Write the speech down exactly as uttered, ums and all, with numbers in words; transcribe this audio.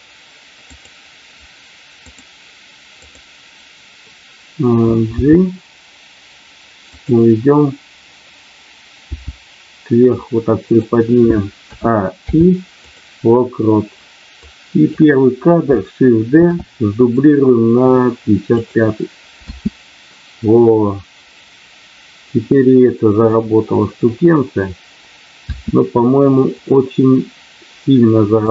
Джин. Наведем сверху, вот так приподнимем А и локрот. И первый кадр Shift D сдублируем на пятьдесят пятый. Во. Теперь и это заработала штукенция. Но, по-моему, очень сильно заработала.